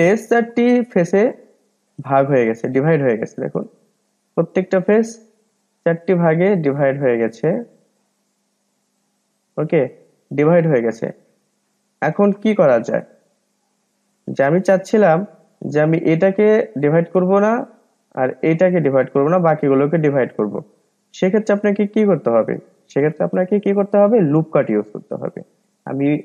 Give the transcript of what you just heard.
Face 4টি ফেসে ভাগ হয়ে গেছে, ডিভাইড হয়ে গেছে। দেখুন প্রত্যেকটা ফেস 4টি ভাগে ডিভাইড হয়ে গেছে। ওকে, ডিভাইড হয়ে গেছে। এখন কি করা যায়, যে আমি চাচ্ছিলাম যে আমি এটাকে ডিভাইড করব না আর এটাকে ডিভাইড করব না, বাকিগুলোকে ডিভাইড করব। সেক্ষেত্রে আপনাকে কি করতে হবে, লুপ কাট ইউজ করতে হবে। আমি